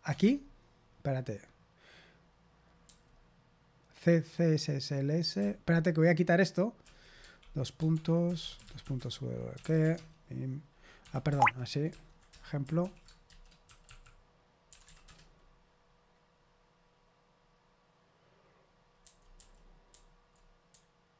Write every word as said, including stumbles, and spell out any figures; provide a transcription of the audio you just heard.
aquí, espérate. C S S L S. Espérate que voy a quitar esto. Dos puntos. Dos puntos. ¿Qué? Ah, perdón. Así. Ejemplo.